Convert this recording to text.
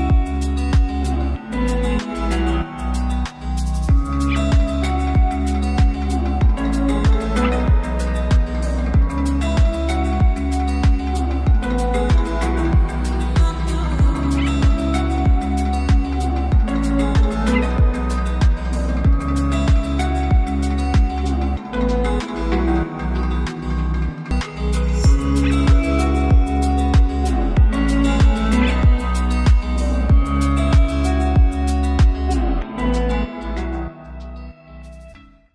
(no speech)